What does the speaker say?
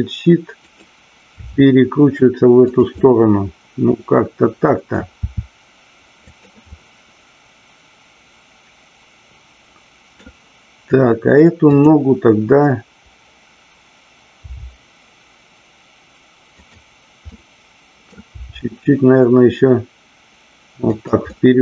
щит перекручивается в эту сторону. Ну как-то так-то. Так, а эту ногу тогда чуть-чуть, наверное, еще вот так вперед.